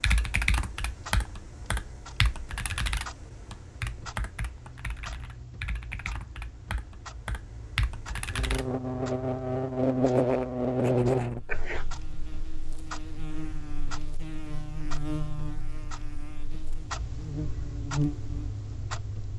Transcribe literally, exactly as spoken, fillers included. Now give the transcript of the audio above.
(no speech)